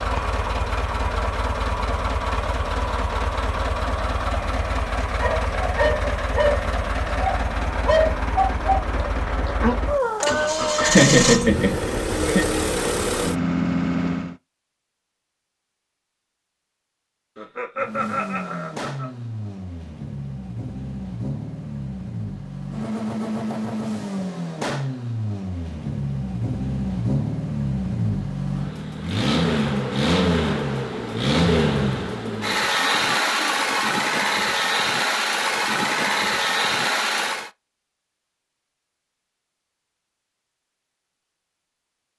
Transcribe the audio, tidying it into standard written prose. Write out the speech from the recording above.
(no speech)